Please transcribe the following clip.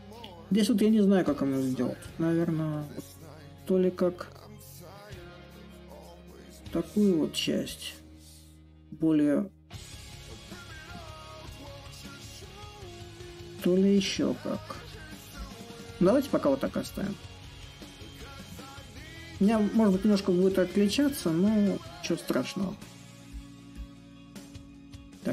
Здесь вот я не знаю, как оно сделать. Наверное, то ли как такую вот часть более, то ли еще как. Давайте пока вот так оставим. У меня, может быть, немножко будет отличаться, но ничего страшного.